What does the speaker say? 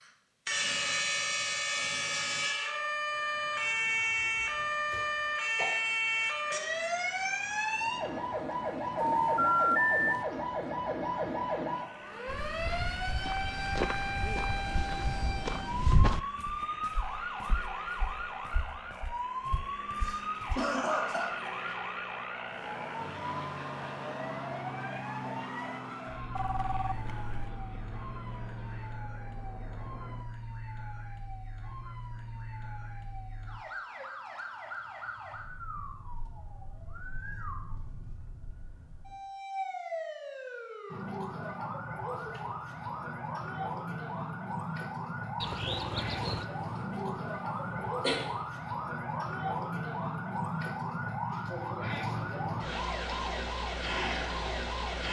(no speech)